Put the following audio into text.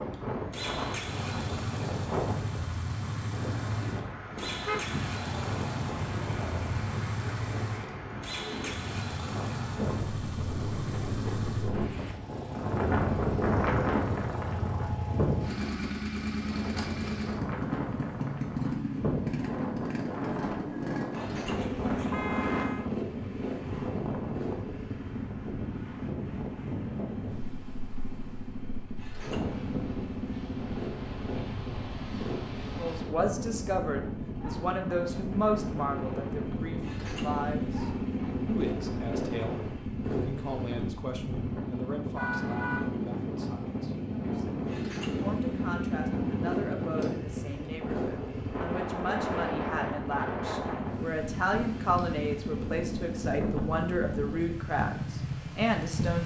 Nichols was discovered as one of those who most marveled at their brief lives. "Who is?" asked Hale, looking calmly at his questioner, and the Red Fox laughed in baffled silence. Emerson formed a contrast with another abode in the same neighborhood, on which much money had been lavished, where Italian colonnades were placed to excite the wonder of the rude crowds, and a stone